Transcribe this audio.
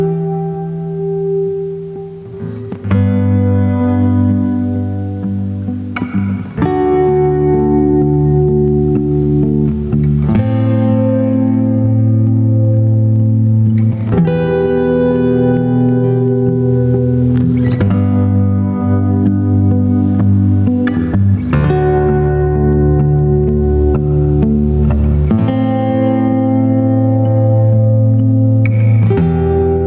(no speech)